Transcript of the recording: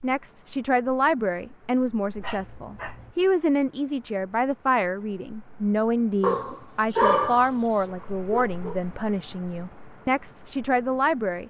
Next, she tried the library and was more successful. He was in an easy chair by the fire reading. No, indeed. I feel far more like rewarding than punishing you. Next, she tried the library